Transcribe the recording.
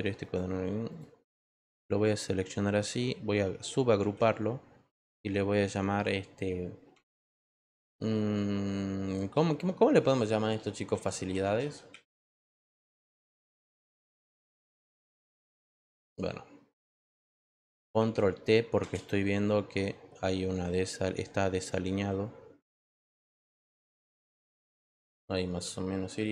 este cuaderno. Lo voy a seleccionar así, voy a subagruparlo y le voy a llamar ¿cómo le podemos llamar a esto, chicos? Facilidades. Bueno, control T porque estoy viendo que hay está desalineado. Ahí más o menos iría.